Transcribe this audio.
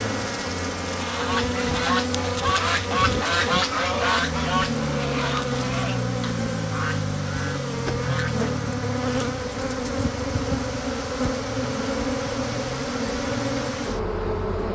(no speech)